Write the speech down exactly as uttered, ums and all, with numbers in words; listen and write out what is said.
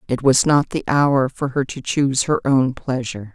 It was not the hour for her to choose her own pleasure.